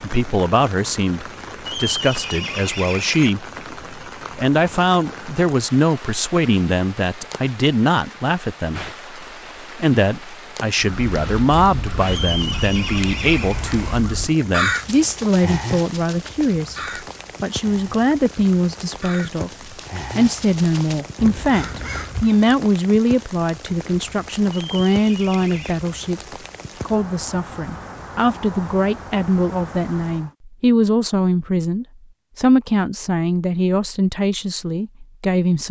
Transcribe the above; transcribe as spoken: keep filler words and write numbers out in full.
People about her seemed disgusted as well as she, and I found there was no persuading them that I did not laugh at them, and that I should be rather mobbed by them than be able to undeceive them. This the lady thought rather curious, but she was glad the thing was disposed of, and said no more. In fact, the amount was really applied to the construction of a grand line of battleship called the Suffren, after the great admiral of that name. He was also imprisoned, some accounts saying that he ostentatiously gave himself